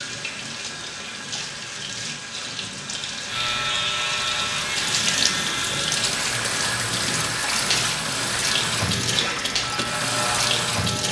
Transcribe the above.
(no speech)